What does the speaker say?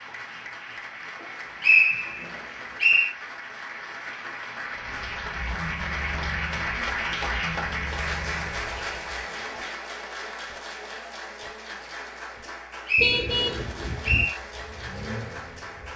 (no speech)